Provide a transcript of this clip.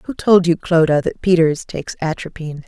Who told you, Clodagh, that Peters takes atropine?